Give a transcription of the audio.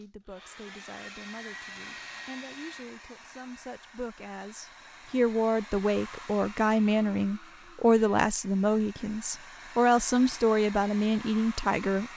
read the books they desired their mother to read, and that usually took some such book as Hereward the Wake, or Guy Mannering, or The Last of the Mohicans, or else some story about a man-eating tiger,